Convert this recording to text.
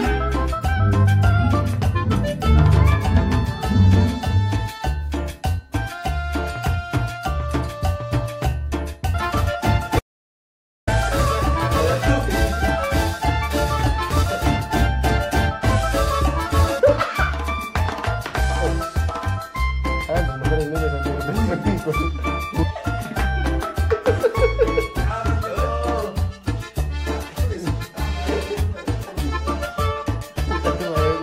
(no speech)